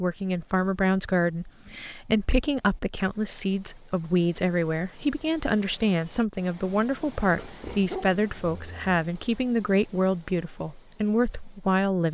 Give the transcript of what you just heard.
working in Farmer Brown's garden, and picking up the countless seeds of weeds everywhere, he began to understand something of the wonderful part these feathered folks have in keeping the great world beautiful and worth while living in.